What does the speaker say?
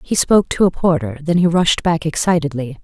He spoke to a porter, then he rushed back excitedly.